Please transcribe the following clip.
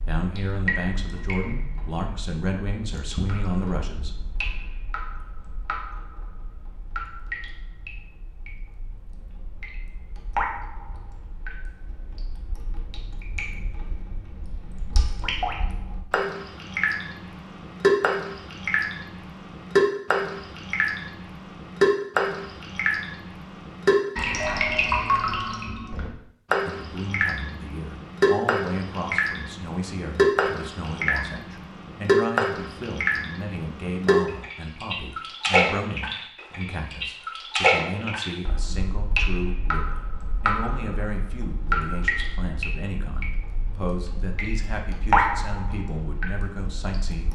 Down here on the banks of the Jordan, larks and redwings are swinging on the rushes. Sierra to the snowy Wasatch, and your eyes will be filled with many a gay malva and poppy and bromeliad and cactus, but you may not see a single true lily, and only a very few liliaceous plants of any kind. Suppose that these happy Puget Sound people would never go sightseeing